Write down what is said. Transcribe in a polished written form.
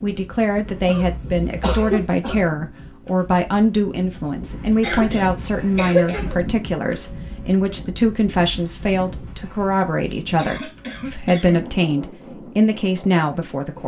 We declared that they had been extorted by terror or by undue influence, and we pointed out certain minor particulars in which the two confessions failed to corroborate each other had been obtained in the case now before the court.